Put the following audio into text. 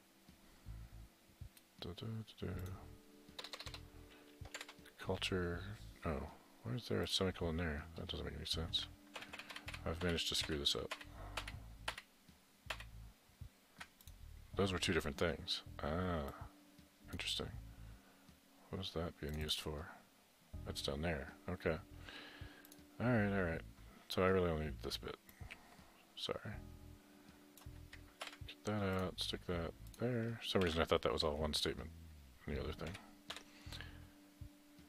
Culture. Oh, why is there a semicolon there? That doesn't make any sense. I've managed to screw this up. Those were two different things. Ah, interesting. What is that being used for? That's down there. Okay. Alright, alright. So I really only need this bit. Sorry. Get that out, stick that there. For some reason I thought that was all one statement. And the other thing.